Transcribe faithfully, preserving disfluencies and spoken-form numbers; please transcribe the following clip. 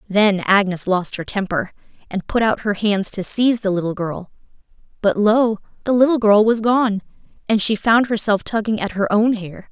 Then Agnes lost her temper and put out her hands to seize the little girl. But lo, the little girl was gone, and she found herself tugging at her own hair.